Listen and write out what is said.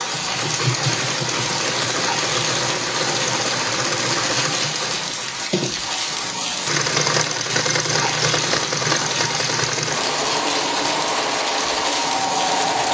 (no speech)